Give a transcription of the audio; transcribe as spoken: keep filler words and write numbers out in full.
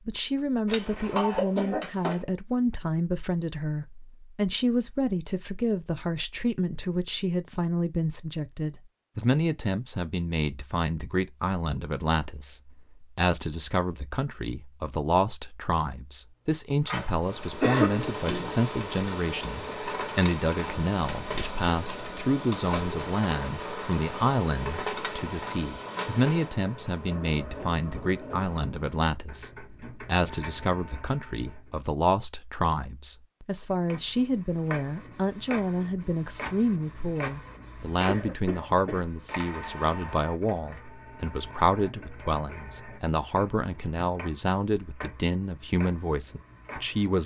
But she remembered that the old woman had at one time befriended her, and she was ready to forgive the harsh treatment to which she had finally been subjected. As many attempts have been made to find the great island of Atlantis as to discover the country of the lost tribes, this ancient palace was ornamented by successive generations, and they dug a canal which passed through the zones of land from the island to the sea. As many attempts have been made to find the great island of Atlantis as to discover the country of the lost tribes. As far as she had been aware, Aunt Joanna had been extremely poor. The land between the harbor and the sea was surrounded by a wall, and was crowded with dwellings, and the harbor and canal resounded with the din of human voices. She was